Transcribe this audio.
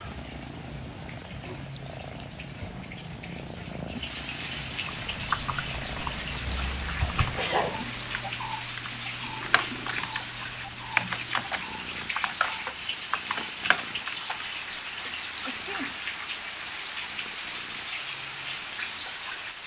Okay.